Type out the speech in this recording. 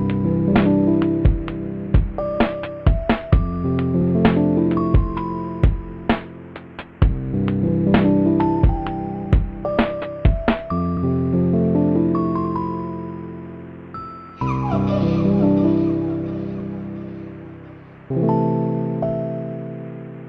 (no speech)